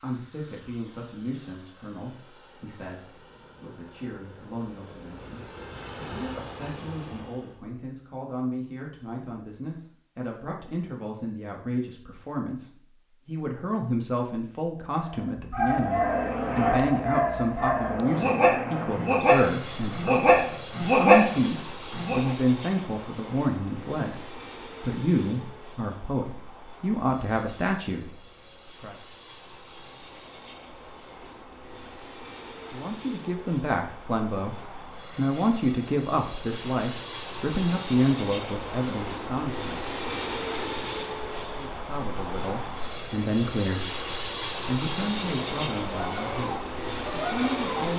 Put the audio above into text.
I'm sick at being such a nuisance, Colonel, he said, with a cheery, colonial dimension. Your obsession and old acquaintance called on me here tonight on business. At abrupt intervals in the outrageous performance, he would hurl himself in full costume at the piano and bang out some popular music equally absurd and old. One thief would have been thankful for the warning and fled. But you are a poet. You ought to have a statue. Right. I want you to give them back, Flambeau, and I want you to give up this life, ripping up the envelope with evident astonishment. He was clouded a little, and then cleared, and he turned to his brother-in-law and said,